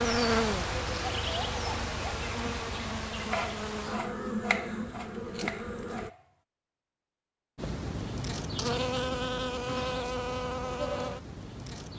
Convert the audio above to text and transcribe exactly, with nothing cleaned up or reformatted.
(no speech)